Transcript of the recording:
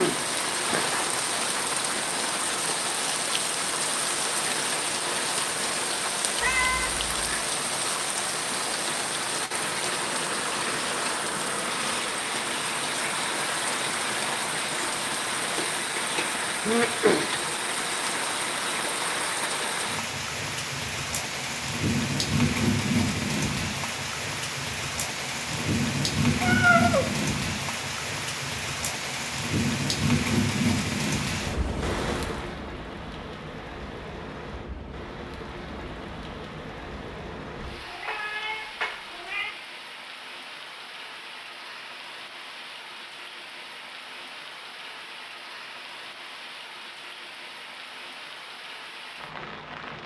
(no speech)